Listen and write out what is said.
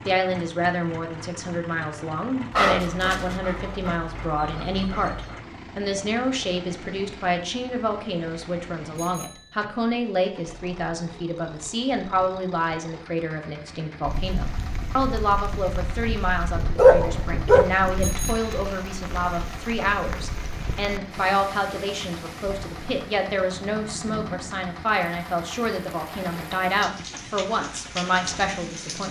The island is rather more than 600 miles long, and it is not 150 miles broad in any part, and this narrow shape is produced by a chain of volcanoes which runs along it. Hakone Lake is 3,000 feet above the sea and probably lies in the crater of an extinct volcano. We followed the lava flow for 30 miles up to the crater's brink, and now we had toiled over recent lava for 3 hours, and by all calculations were close to the pit, yet there was no smoke or sign of fire, and I felt sure that the volcano had died out, for once, for my special disappointment.